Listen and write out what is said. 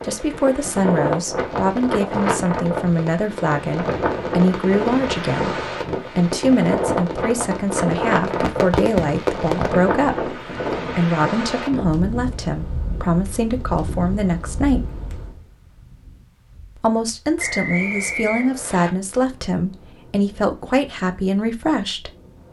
Just before the sun rose, Robin gave him something from another flagon, and he grew large again. In 2 minutes and 3 seconds and a half before daylight, the ball broke up, and Robin took him home and left him, promising to call for him the next night. Almost instantly his feeling of sadness left him, and he felt quite happy and refreshed.